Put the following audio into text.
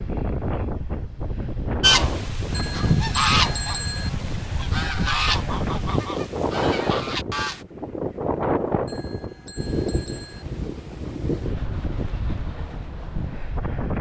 (no speech)